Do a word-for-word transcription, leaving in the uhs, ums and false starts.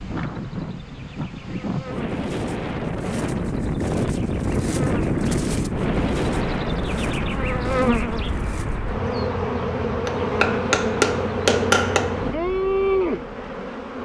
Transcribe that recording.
(no speech)